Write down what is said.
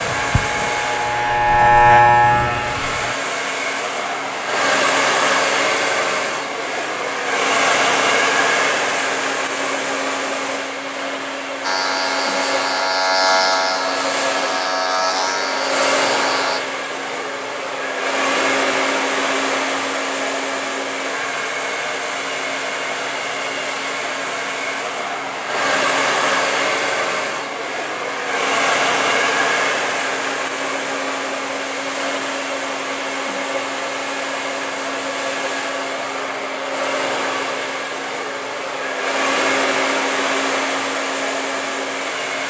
(no speech)